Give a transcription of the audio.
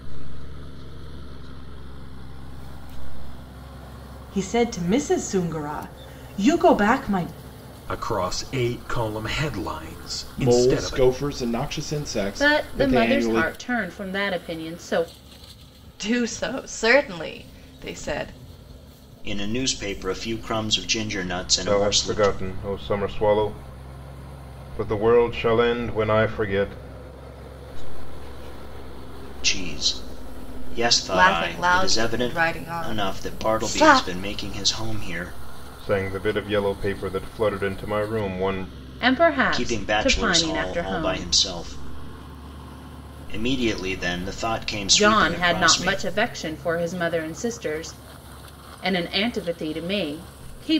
He said to Mrs. Sungura, "You go back, my..." Across 8-column headlines. Moles, gophers, and noxious insects. But the mother's heart turned from that opinion, so... "Do so, certainly," they said. In a newspaper, a few crumbs of ginger nuts and a horse litter. Thou hast forgotten, O summer swallow, but the world shall end when I forget. Cheese. Yes, thought laughing I, it is evident enough that Bartleby has been making his home here. Sang the bit of yellow paper that fluttered into my room one... And perhaps keeping Bachelor's Hall all by himself. Immediately then, the thought came sweeping across me. John had not much affection for his mother and sisters, and an antipathy to me. He